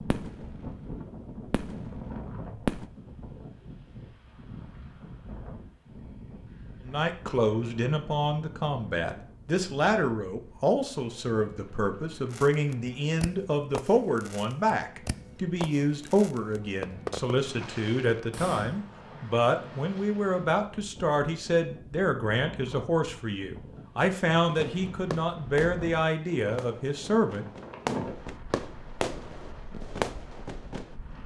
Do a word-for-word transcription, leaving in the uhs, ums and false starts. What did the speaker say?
The night closed in upon the combat. This ladder rope also served the purpose of bringing the end of the forward one back to be used over again. Solicitude at the time, but when we were about to start, he said, "There, Grant, is a horse for you." I found that he could not bear the idea of his servant